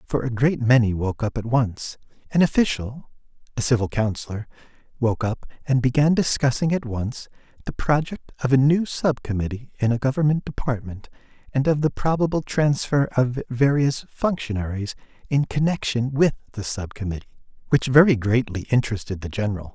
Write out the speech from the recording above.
for a great many woke up at once. An official, a civil councillor, woke up and began discussing at once the project of a new subcommittee in a government department and of the probable transfer of various functionaries in connection with the subcommittee, which very greatly interested the general.